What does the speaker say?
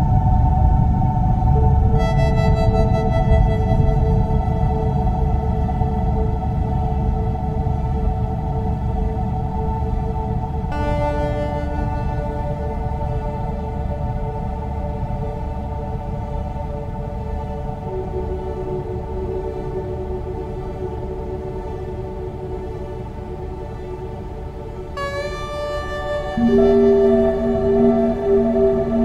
(no speech)